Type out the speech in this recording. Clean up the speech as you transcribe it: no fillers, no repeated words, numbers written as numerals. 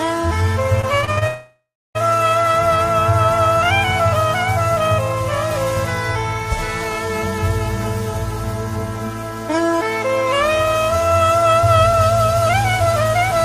(no speech)